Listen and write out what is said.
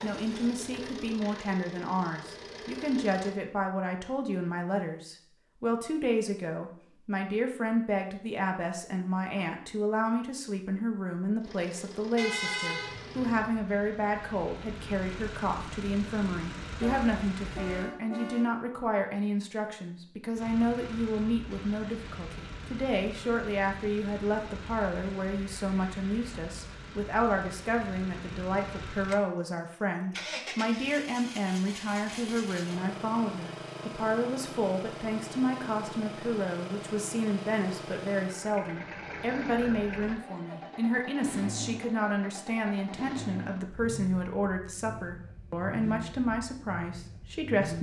No intimacy could be more tender than ours. You can judge of it by what I told you in my letters. Well, 2 days ago, my dear friend begged the abbess and my aunt to allow me to sleep in her room in the place of the lay sister, who, having a very bad cold, had carried her cough to the infirmary. You have nothing to fear, and you do not require any instructions, because I know that you will meet with no difficulty. Today, shortly after you had left the parlor where you so much amused us, without our discovering that the delightful Perrault was our friend, my dear M.M. retired to her room, and I followed her. The parlor was full, but thanks to my costume of Perrault, which was seen in Venice but very seldom, everybody made room for me. In her innocence, she could not understand the intention of the person who had ordered the supper, and much to my surprise, she dressed